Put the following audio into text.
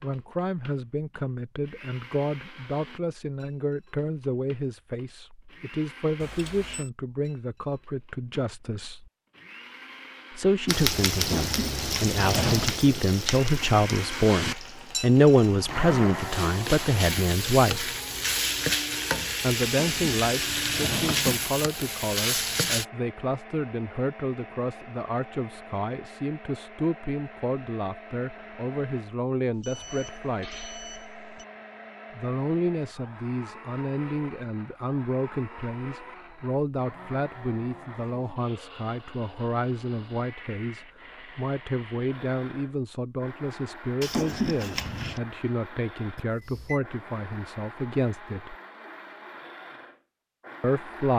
When crime has been committed and God, doubtless in anger, turns away his face, it is for the physician to bring the culprit to justice. So she took them to him, and asked him to keep them till her child was born, and no one was present at the time but the headman's wife. And the dancing lights, shifting from color to color, as they clustered and hurtled across the arch of sky, seemed to stoop in cold laughter over his lonely and desperate flight. The loneliness of these unending and unbroken plains rolled out flat beneath the low-hung sky to a horizon of white haze, might have weighed down even so dauntless a spirit as his, had he not taken care to fortify himself against it. Earth